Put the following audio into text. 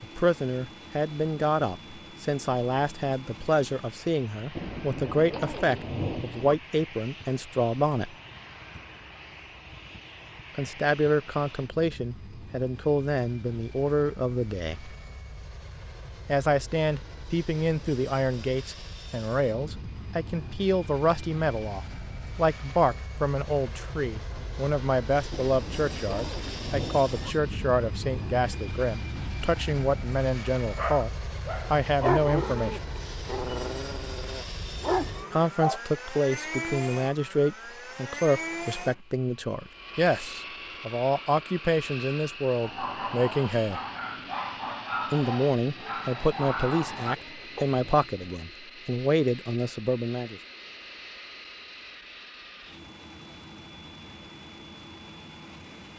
prisoner had been got up, since I last had the pleasure of seeing her, with a great effect of white apron and straw bonnet. Constabular contemplation had until then been the order of the day. As I stand peeping in through the iron gates and rails, I can peel the rusty metal off, like bark from an old tree. One of my best beloved churchyards, I call the churchyard of St. Ghastly Grim. Touching what men in general call it, I have no information. Conference took place between the magistrate and clerk respecting the charge. Yes, of all occupations in this world, making hay. In the morning, I put my police act in my pocket again, and waited on the suburban magistrate.